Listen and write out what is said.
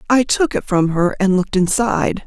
I took it from her and looked inside.